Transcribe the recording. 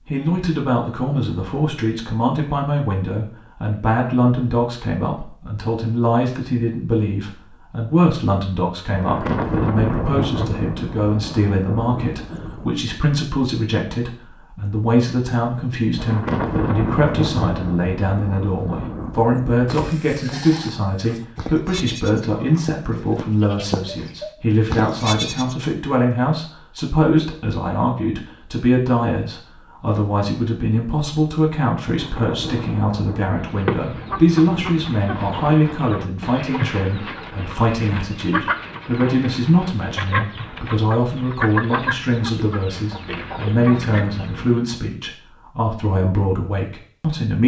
He loitered about the corners of the 4 streets commanded by my window, and bad London dogs came up and told him lies that he didn't believe, and worse London dogs came up and made proposals to him to go and steal in the market, which his principles he rejected, and the ways of the town confused him, and he crept aside and lay down in a doorway. Foreign birds often get into good society, but British birds are inseparable from low associates. He lived outside a counterfeit dwelling house, supposed, as I argued, to be a dyer's. Otherwise it would have been impossible to account for his perch sticking out of the garret window. These illustrious men are highly coloured in fighting trim and fighting attitude. The readiness is not imaginary, because I often recall long strings of the verses and many turns and fluent speech after I am broad awake. Not in